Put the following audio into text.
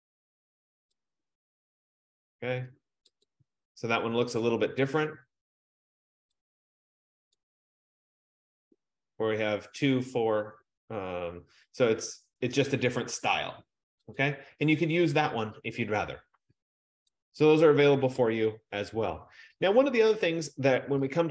Okay, so that one looks a little bit different. Where we have 2, 4, so it's just a different style, okay? And you could use that one if you'd rather. So those are available for you as well. Now, one of the other things that when we come